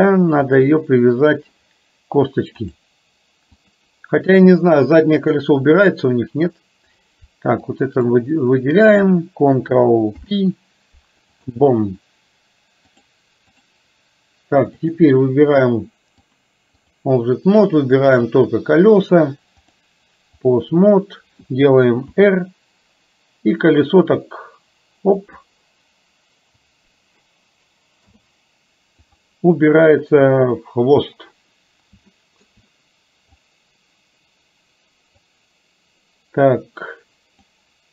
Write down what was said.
Надо ее привязать к косточке. Хотя я не знаю, заднее колесо убирается у них, нет. Так, вот это выделяем. Ctrl-P. Бом. Так, теперь выбираем Object Mode, выбираем только колеса. Pose Mode. Делаем R. И колесо так, оп, убирается в хвост. Так.